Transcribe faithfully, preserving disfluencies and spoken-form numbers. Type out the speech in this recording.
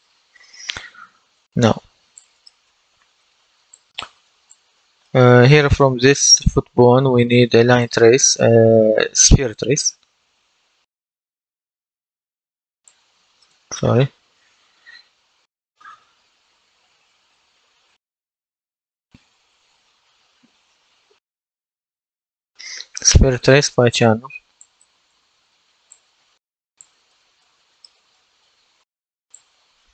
Now, uh, here from this foot bone we need a line trace, uh, sphere trace. Sorry. Sphere trace by channel.